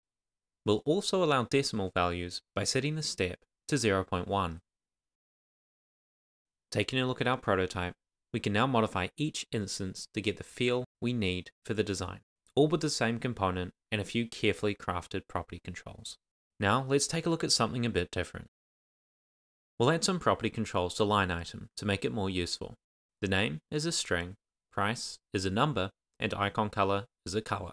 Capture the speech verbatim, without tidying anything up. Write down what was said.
We'll also allow decimal values by setting the step to zero point one. Taking a look at our prototype, we can now modify each instance to get the feel we need for the design, all with the same component and a few carefully crafted property controls. Now let's take a look at something a bit different. We'll add some property controls to line item to make it more useful. The name is a string, price is a number, and icon color is a color.